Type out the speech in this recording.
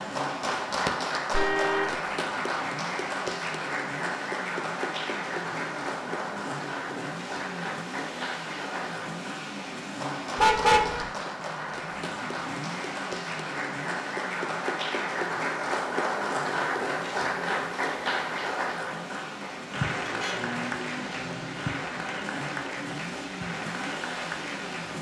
(no speech)